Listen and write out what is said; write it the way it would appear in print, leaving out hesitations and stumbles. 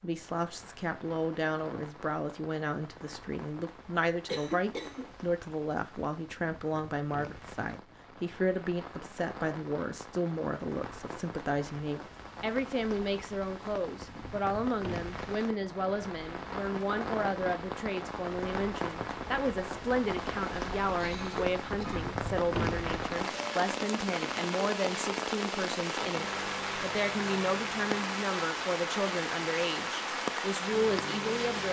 But he slouched his cap low down over his brow as he went out into the street and looked neither to the right nor to the left while he tramped along by Margaret's side. He feared of being upset by the words, still more the looks of sympathizing neighbors. Every family makes their own clothes, but all among them, women as well as men, learn one or other of the trades formerly mentioned. That was a splendid account of Yowler and his way of hunting, said Old Mother Nature. Less than 10 and more than 16 persons in it, but there can be no determined number for the children under age. This rule is easily observed